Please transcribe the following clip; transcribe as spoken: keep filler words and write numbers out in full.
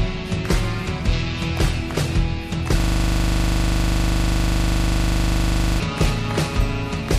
(no speech)